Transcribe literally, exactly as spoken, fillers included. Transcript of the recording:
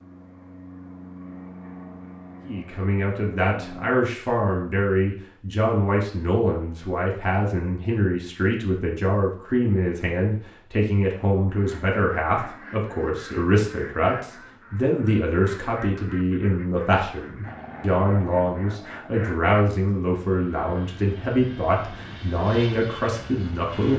Coming out of that Irish farm, Derry, John Wyse Nolan's wife has in Hindley Street with a jar of cream in his hand, taking it home to his better half, of course, aristocrats. Then the others copy to be in the fashion. John Longs, a drowsing loafer, lounged in heavy thought, gnawing a crusted knuckle